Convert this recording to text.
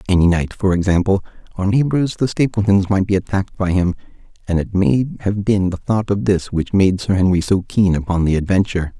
Any night, for example, our neighbors the Stapletons might be attacked by him, and it may have been the thought of this which made Sir Henry so keen upon the adventure.